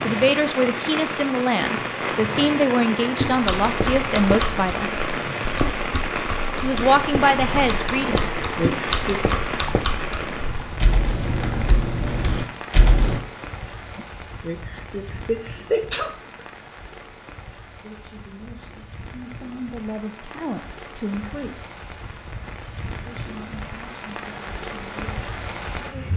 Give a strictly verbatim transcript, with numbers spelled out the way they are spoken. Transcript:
The debaters were the keenest in the land. The theme they were engaged on the loftiest and most vital. He was walking by the hedge, reading. The love of talents to increase.